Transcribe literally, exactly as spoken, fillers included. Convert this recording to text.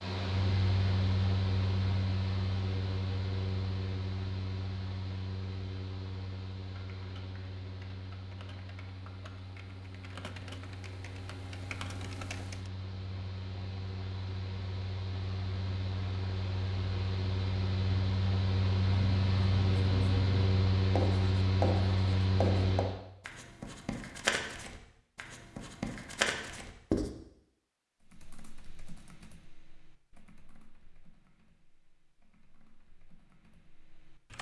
(no speech)